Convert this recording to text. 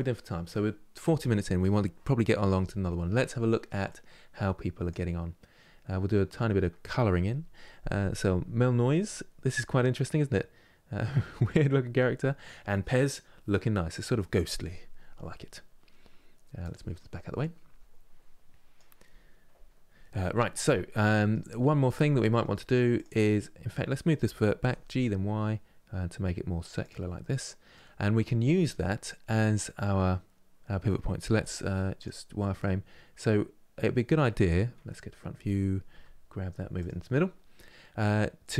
in for time. So we're 40 minutes in. We want to probably get along to another one. Let's have a look at how people are getting on. We'll do a tiny bit of colouring in. So Mel Noise, this is quite interesting, isn't it? Weird looking character. And Pez looking nice. It's sort of ghostly. I like it. Let's move this back out of the way. Right, so one more thing that we might want to do is, in fact, let's move this vert back, G then Y, to make it more circular like this. And we can use that as our pivot point. So let's just wireframe. So it'd be a good idea, let's get the front view, grab that, move it into the middle, to